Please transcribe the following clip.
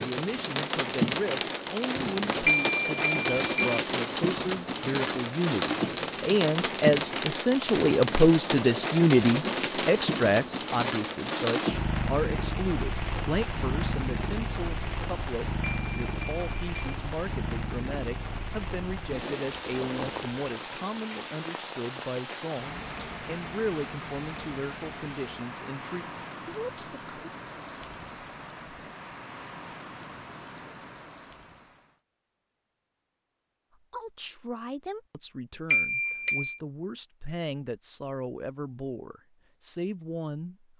The emissions have been risked only when the peace had been thus brought to a closer empirical unity, and as essentially opposed to this unity, extracts, obviously such, are excluded. Blank verse and the tinsel couplet, with all pieces markedly dramatic, have been rejected as alien from what is commonly understood by song, and rarely conforming to lyrical conditions in treatment. Whoops, the I'll try them. Its return was the worst pang that sorrow ever bore, save one